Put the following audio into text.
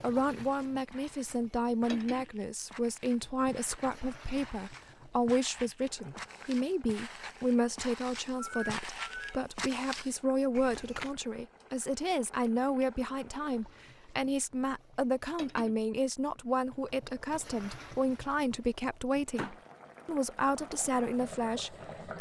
Around one magnificent diamond necklace was entwined a scrap of paper on which was written, "He may be. We must take our chance for that. But we have his royal word to the contrary. As it is, I know we are behind time, and the Count, is not one who is accustomed or inclined to be kept waiting." He was out of the saddle in a flash,